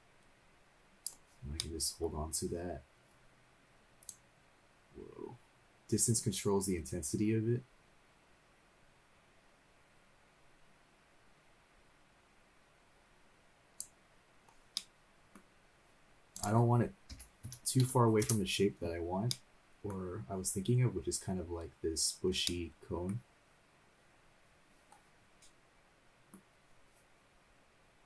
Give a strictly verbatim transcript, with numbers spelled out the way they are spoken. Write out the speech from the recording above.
I can just hold on to that. Whoa. Distance controls the intensity of it. I don't want it too far away from the shape that I want, or I was thinking of, which is kind of like this bushy cone.